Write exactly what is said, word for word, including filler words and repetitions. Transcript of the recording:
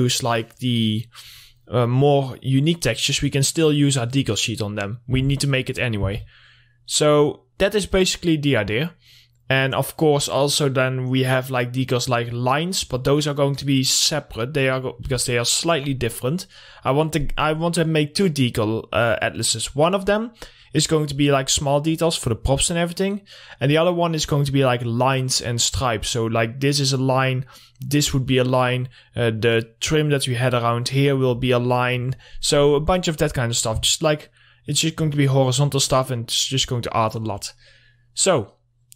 use like the uh, more unique textures, we can still use our decal sheet on them. We need to make it anyway. So that is basically the idea. And of course, also then we have like decals like lines, but those are going to be separate. They are because they are slightly different. I want to I want to make two decal uh, atlases. One of them is going to be like small details for the props and everything, and the other one is going to be like lines and stripes. So like this is a line, this would be a line, uh, the trim that we had around here will be a line. So a bunch of that kind of stuff. Just like it's just going to be horizontal stuff, and it's just going to add a lot. So